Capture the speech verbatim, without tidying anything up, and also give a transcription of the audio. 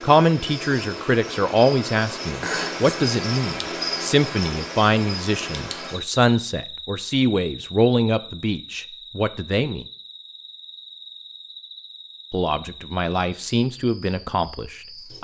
Common teachers or critics are always asking, what does it mean? Symphony of fine musician, or sunset, or sea waves rolling up the beach. What do they mean? The object of my life seems to have been accomplished.